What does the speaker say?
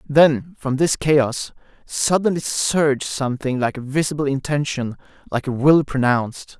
Then, from this chaos, suddenly surged something like a visible intention, like a will pronounced.